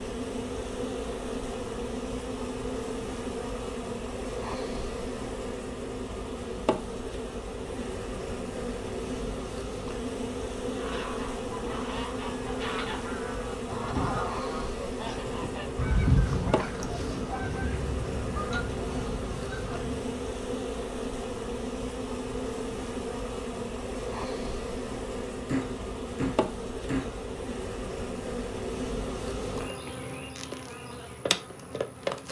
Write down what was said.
(no speech)